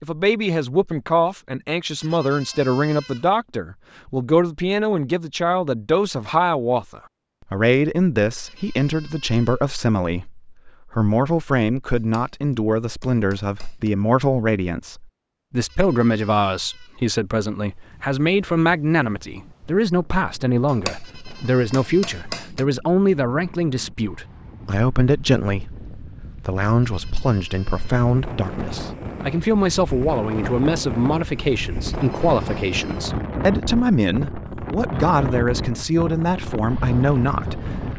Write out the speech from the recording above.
If a baby has whooping cough, an anxious mother, instead of ringing up the doctor, will go to the piano and give the child a dose of Hiawatha. Arrayed in this, he entered the chamber of Semele. Her mortal frame could not endure the splendors of the immortal radiance. "This pilgrimage of ours," he said presently, "has made for magnanimity. There is no past any longer. There is no future. There is only the rankling dispute." I opened it gently. The lounge was plunged in profound darkness. I can feel myself wallowing into a mess of modifications and qualifications. "And to my men, what god there is concealed in that form I know not.